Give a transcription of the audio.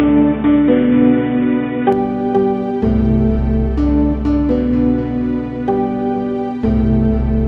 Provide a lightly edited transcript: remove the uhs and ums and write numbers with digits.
(no speech)